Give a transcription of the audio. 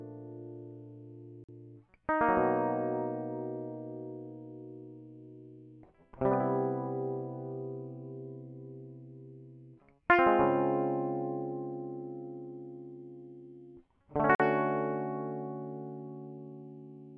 (no speech)